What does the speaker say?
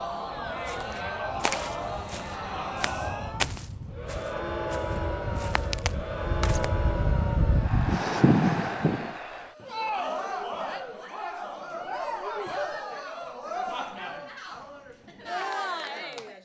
(no speech)